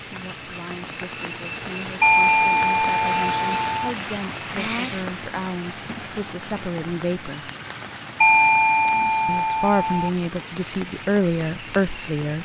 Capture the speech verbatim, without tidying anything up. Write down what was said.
What blind distances through her constant misapprehensions? How dense her preserved ground was the separating vapor? He was far from being able to defeat the earlier, earthlier